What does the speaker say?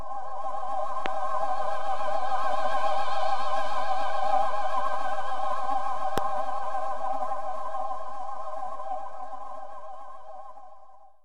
(no speech)